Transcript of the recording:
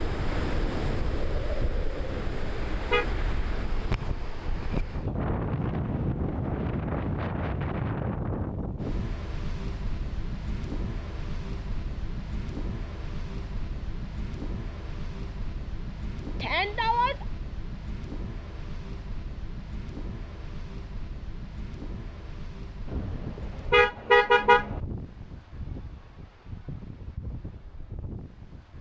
$10?